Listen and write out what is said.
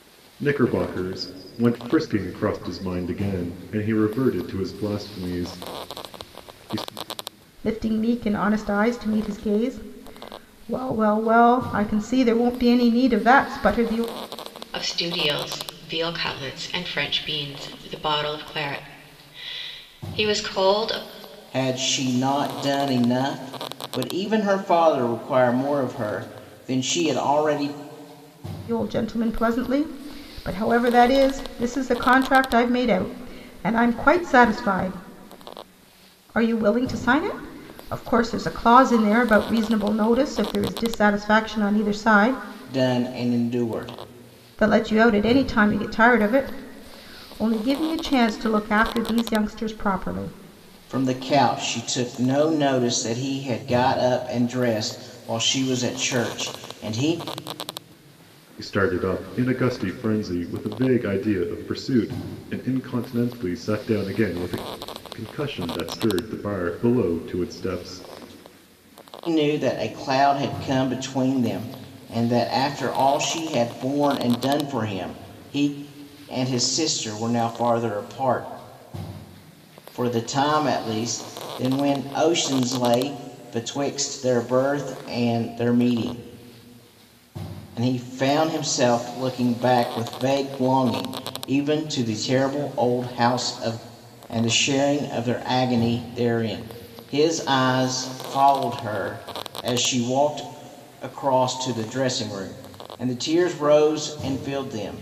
Knickerbockers went frisking across his mind again, and he reverted to his blasphemies. Lifting meek and honest eyes to meet his gaze. Well, well, well, I can see there won't be any need of that, sputtered the of stewed eels, veal cutlets, and French beans, with a bottle of claret. He was cold. Had she not done enough? Would even her father require more of her than she had already? The old gentleman pleasantly. But however that is, this is the contract I've made out, and I'm quite satisfied. Are you willing to sign it? Of course there's a clause in there about reasonable notice if there is dissatisfaction on either side. Done and endured. That lets you out at any time you get tired of it. Only give me a chance to look after these youngsters properly. From the couch she took no notice that he had got up and dressed while she was at church, and he started up in a gusty frenzy with a vague idea of pursuit, and incontinently sat down again with a concussion that stirred the bar below to its depths. He knew that a cloud had come between them, and that after all she had borne and done for him, he and his sister were now farther apart, for the time at least, than when oceans lay betwixt their birth and their meeting. And he found himself looking back with vague longing even to the terrible old house and the sharing of their agony therein. His eyes followed her as she walked across to the dressing room, and the tears rose and filled them.